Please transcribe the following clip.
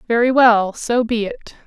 Very well, so be it.